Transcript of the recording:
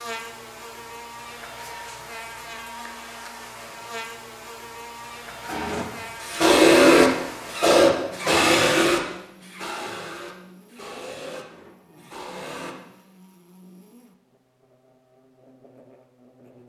(no speech)